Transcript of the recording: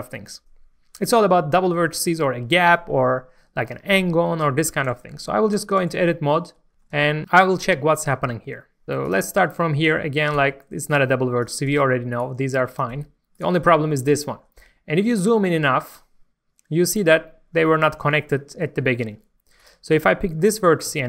things. It's all about double vertices or a gap or like an angle or this kind of thing. So I will just go into edit mode and I will check what's happening here. So let's start from here again, like it's not a double vertex. We already know these are fine. The only problem is this one. And if you zoom in enough, you see that they were not connected at the beginning. So if I pick this vertex